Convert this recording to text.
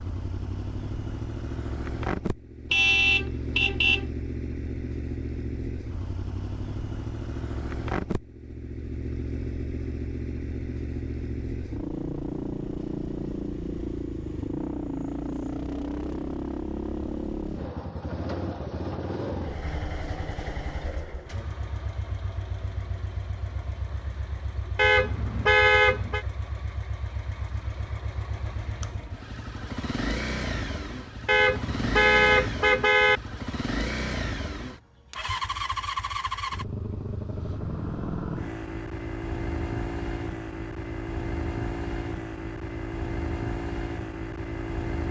(no speech)